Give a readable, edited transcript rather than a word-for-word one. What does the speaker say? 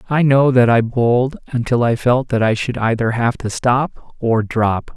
I know that I bowled until I felt that I should either have to stop or drop.